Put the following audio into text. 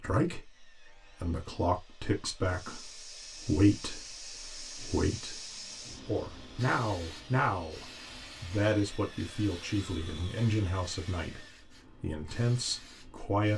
Strike. And the clock ticks back. Wait. Wait. Or now. Now. That is what you feel chiefly in the engine house at night. The intense, quiet